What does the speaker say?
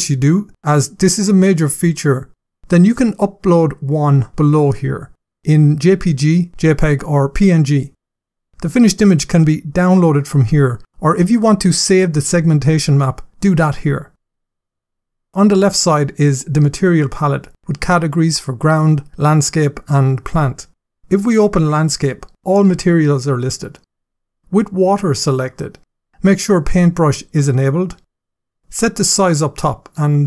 you do, as this is a major feature, then you can upload one below here in JPG, JPEG or PNG. The finished image can be downloaded from here, or if you want to save the segmentation map, do that here. On the left side is the material palette with categories for ground, landscape and plant. If we open landscape, all materials are listed. With water selected, make sure paintbrush is enabled. Set the size up top and